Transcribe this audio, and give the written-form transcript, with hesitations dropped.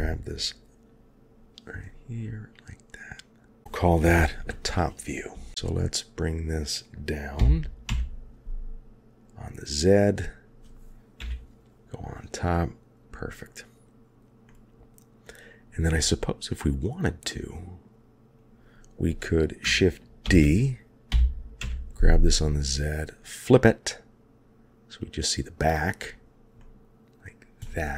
Grab this right here like that. We'll call that a top view. So let's bring this down on the Z. Go on top. Perfect. And then I suppose if we wanted to, we could Shift D, grab this on the Z, flip it, so we just see the back, like that.